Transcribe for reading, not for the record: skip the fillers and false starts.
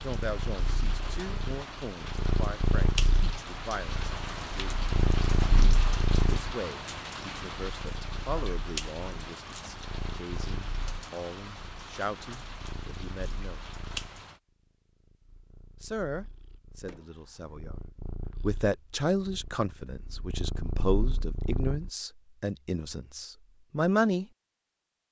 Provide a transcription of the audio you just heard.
John Valjean seized two more coins of 5 francs each with violence, and gave them to the thief. This way he traversed a tolerably long distance, gazing, calling, shouting, but he met no one. "Sir," said the little Savoyard, with that childish confidence which is composed of ignorance and innocence, "my money."